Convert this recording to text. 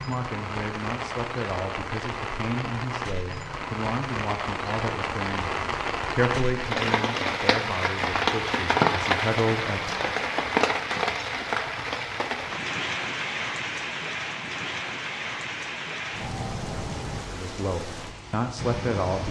Martin here did not suffer at all because of the pain in his slave, but longed and watching all that was going on, carefully covering his bare body with footstool as he huddled up. Low, not slept at all